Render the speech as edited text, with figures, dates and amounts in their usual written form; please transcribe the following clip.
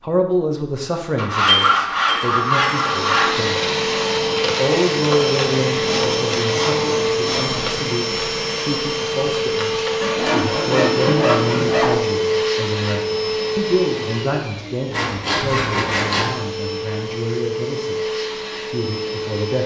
Horrible as were the sufferings of it, they did not equal that death. The old royal radiant that had been suffered with absolute treated a false witness, and declared very unknown tragedy as a miracle. Two bills of indictment against him declared him as a man by the grand jury of Middlesex, 2 weeks before the death.